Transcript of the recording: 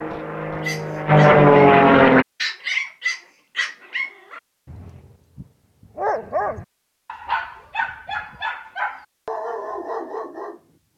(no speech)